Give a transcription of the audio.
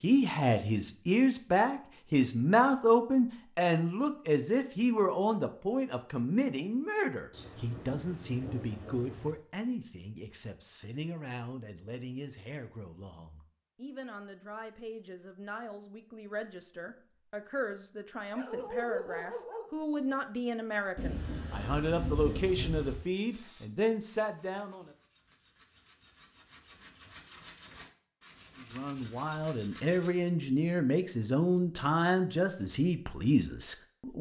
He had his ears back, his mouth open, and looked as if he were on the point of committing murder. He doesn't seem to be good for anything except sitting around and letting his hair grow long. Even on the dry pages of Niles' Weekly Register occurs the triumphant paragraph, "Who would not be an American?" I hunted up the location of the feed and then sat down on a run wild, and every engineer makes his own time just as he pleases.